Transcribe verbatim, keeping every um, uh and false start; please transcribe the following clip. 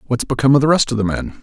What's become of the rest of the men?